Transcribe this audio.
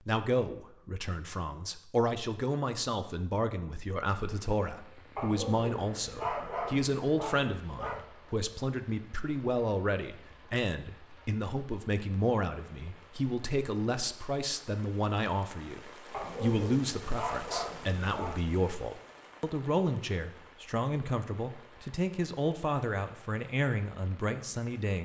"Now go," returned Franz, "or I shall go myself and bargain with your affettatore, who is mine also. He is an old friend of mine, who has plundered me pretty well already, and, in the hope of making more out of me, he will take a less price than the one I offer you. You will lose the preference, and that will be your fault." Built a rolling chair, strong and comfortable, to take his old father out for an airing on bright sunny days.